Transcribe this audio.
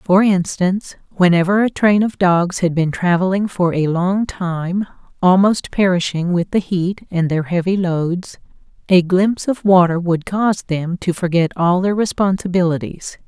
For instance, whenever a train of dogs had been traveling for a long time, almost perishing with the heat and their heavy loads, a glimpse of water would cause them to forget all their responsibilities.